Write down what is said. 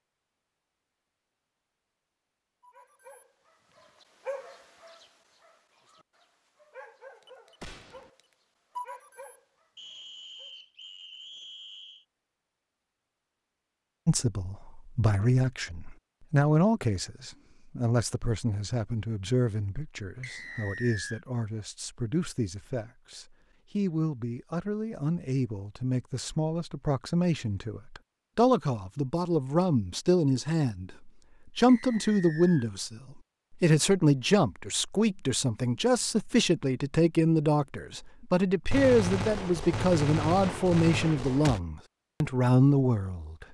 Principle by reaction. Now, in all cases, unless the person has happened to observe in pictures how it is that artists produce these effects, he will be utterly unable to make the smallest approximation to it. Dólokhov, the bottle of rum still in his hand, jumped onto the windowsill. It had certainly jumped or squeaked or something just sufficiently to take in the doctors, but it appears that was because of an odd formation of the lungs. Went round the world.